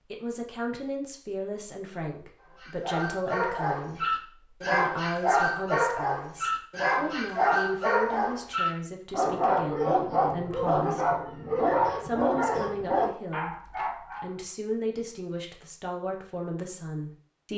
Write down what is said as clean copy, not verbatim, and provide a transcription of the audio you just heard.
It was a countenance fearless and frank, but gentle and kind, and the eyes were honest eyes. Old Matt leaned forward in his chair as if to speak again, then paused. Someone was coming up the hill, and soon they distinguished the stalwart form of the son.